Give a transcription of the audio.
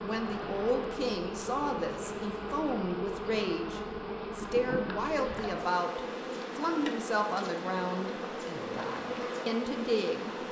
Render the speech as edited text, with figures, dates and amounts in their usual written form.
When the old king saw this he foamed with rage, stared wildly about, flung himself on the ground, and got into dig.